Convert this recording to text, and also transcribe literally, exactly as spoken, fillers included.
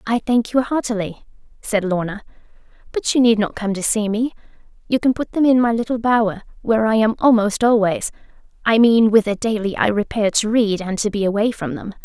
"I thank you heartily," said Lorna, "but you need not come to see me. You can put them in my little bower, where I am almost always. I mean with a daily I repair to read and to be away from them."